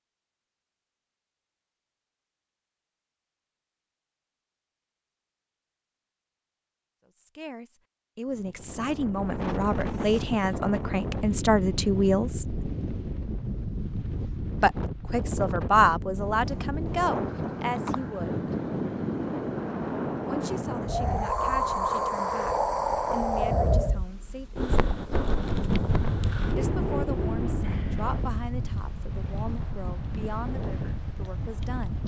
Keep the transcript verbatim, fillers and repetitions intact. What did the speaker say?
So scarce, it was an exciting moment when Robert laid hands on the crank and started the two wheels. But Quicksilver Bob was allowed to come and go as he would. When she saw that she could not catch him, she turned back, and the man reached his home safe and sound. Just before the warm sun dropped behind the tops of the walnut grove beyond the river, the work was done.